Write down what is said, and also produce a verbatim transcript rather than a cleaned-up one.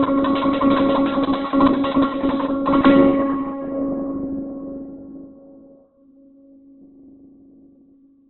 (no speech)